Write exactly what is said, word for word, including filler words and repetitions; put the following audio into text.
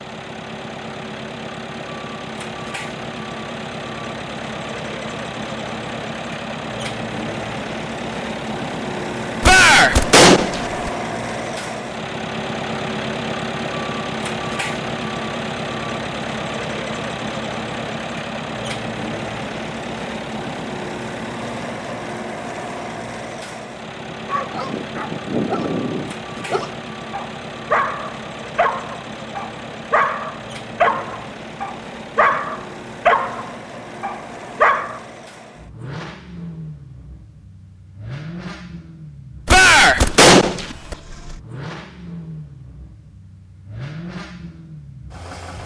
(no speech)